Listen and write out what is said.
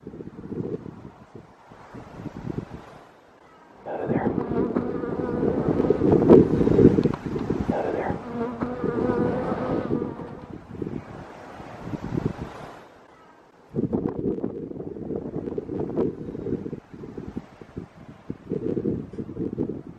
Out of there. Out of there.